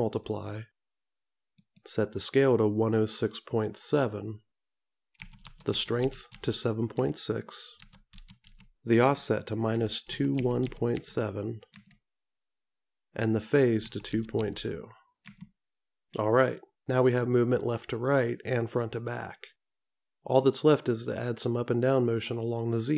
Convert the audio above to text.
multiply, set the scale to 106.7, the strength to 7.6, the offset to -21.7, and the phase to 2.2. Alright, now we have movement left to right and front to back. All that's left is to add some up and down motion along the Z